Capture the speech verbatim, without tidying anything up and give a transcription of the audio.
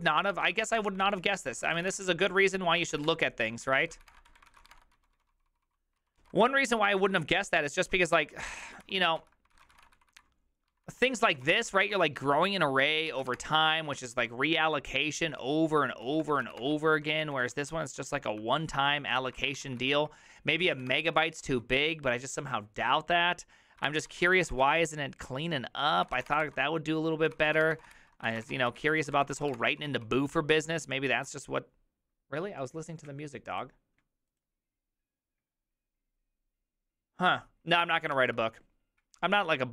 not have, I guess I would not have guessed this. I mean, this is a good reason why you should look at things, right? One reason why I wouldn't have guessed that is just because, like, you know, things like this, right? You're like growing an array over time, which is like reallocation over and over and over again. Whereas this one is just like a one-time allocation deal. Maybe a megabyte's too big, but I just somehow doubt that. I'm just curious, why isn't it cleaning up? I thought that would do a little bit better. I was, you know, curious about this whole writing into Boo for business. Maybe that's just what... Really? I was listening to the music, dog. Huh. No, I'm not going to write a book. I'm not like a